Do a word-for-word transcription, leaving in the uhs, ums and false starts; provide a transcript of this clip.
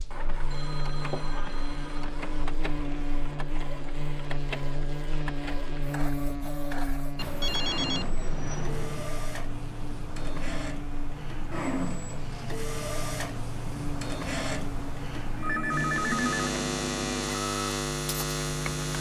(no speech)